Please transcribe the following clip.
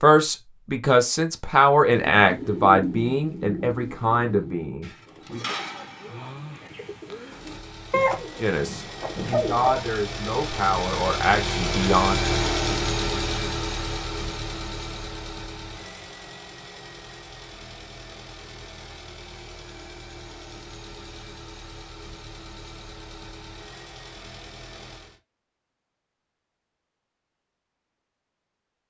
First, because since power and act divide being and every kind of being, Genesis, in God there is no power or action beyond